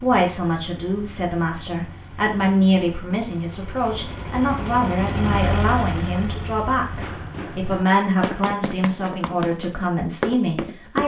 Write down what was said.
"Why so much ado?" said the master. "At my merely permitting his approach, and not rather at my allowing him to draw back? If a man have cleansed himself in order to come and see me, I